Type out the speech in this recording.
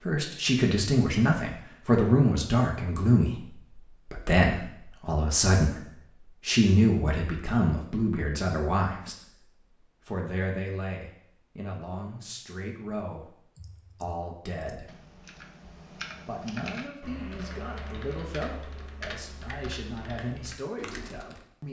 First she could distinguish nothing, for the room was dark and gloomy. But then, all of a sudden, she knew what had become of Bluebeard's other wives. For there they lay, in a long straight row, all dead. But none of these got the little fellow, else I should not have any story to tell.